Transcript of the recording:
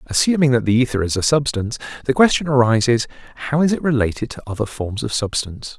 Assuming that the ether is a substance, the question arises, how is it related to other forms of substance?